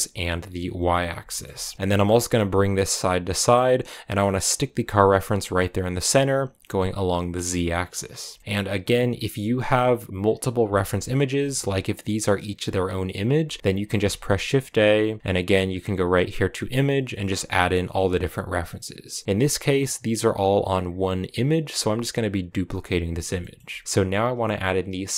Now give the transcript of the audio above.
and the y-axis. And then I'm also going to bring this side to side, and I want to stick the car reference right there in the center, going along the z-axis. And again, if you have multiple reference images, like if these are each their own image, then you can just press Shift-A, and again, you can go right here to image and just add in all the different references. In this case, these are all on one image, so I'm just going to be duplicating this image. So now I want to add in the